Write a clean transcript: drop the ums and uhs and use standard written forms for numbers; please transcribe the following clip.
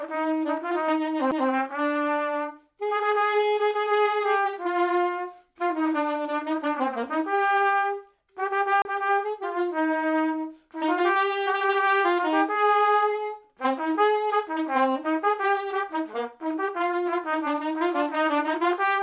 (no speech)